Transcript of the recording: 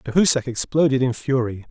The Hussar exploded in fury.